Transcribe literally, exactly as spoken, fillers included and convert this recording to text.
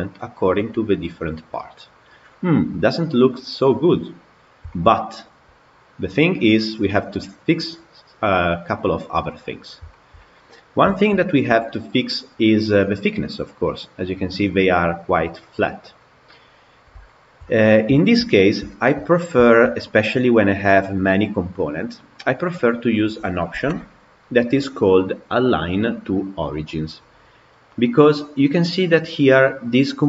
according to the different parts. Hmm, doesn't look so good. But the thing is, we have to fix a couple of other things. One thing that we have to fix is uh, the thickness, of course. As you can see, they are quite flat. Uh, in this case, I prefer, especially when I have many components, I prefer to use an option that is called Align to Origins. Because you can see that here these components